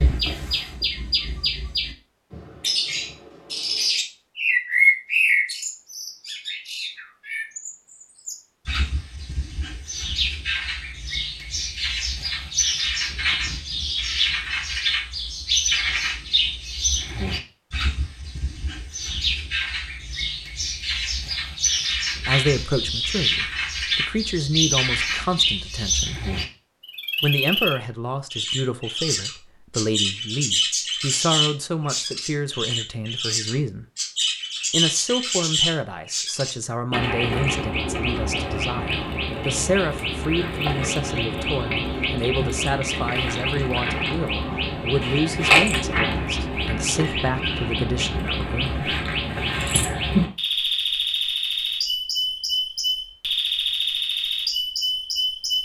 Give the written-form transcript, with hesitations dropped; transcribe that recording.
As they approach maturity, the creatures need almost constant attention. When the emperor had lost his beautiful favorite, the Lady Li, he sorrowed so much that fears were entertained for his reason. In a silkworm paradise, such as our mundane instincts lead us to desire, the seraph, freed from the necessity of toil and able to satisfy his every want at will, would lose his wings at last and sink back to the condition of a bird.